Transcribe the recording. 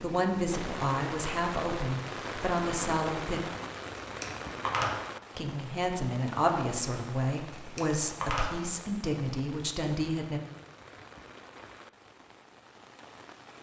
The one visible eye was half open, but on the sallow, thinking handsome in an obvious sort of way, was a peace and dignity which Dundee had never